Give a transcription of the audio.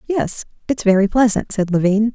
"Yes, it's very pleasant," said Levine.